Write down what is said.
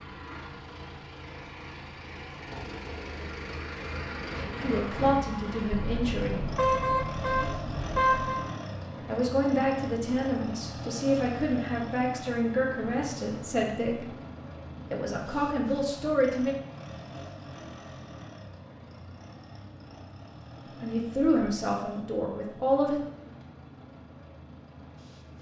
You plotted to do him injury. I was going back to the tenements to see if I couldn't have Baxter and Girk arrested, said Dick. It was a cock-and-bull story to me. And he threw himself on the door with all of his...